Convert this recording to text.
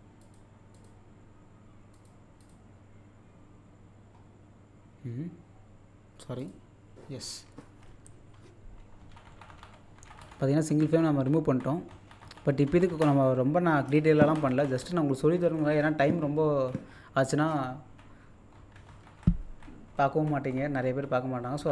Sorry, S பார்த்தீங்கன்னா single frame நம்ம remove பண்ணிட்டோம். பட் இப்போ இதுக்கு நம்ம ரொம்ப நான் டீட்டெயிலெலாம் பண்ணல, ஜஸ்ட்டு நான் உங்களுக்கு சொல்லி தருங்க. ஏன்னா டைம் ரொம்ப ஆச்சுன்னா பார்க்கவும் மாட்டீங்க, நிறைய பேர் பார்க்க மாட்டாங்க. ஸோ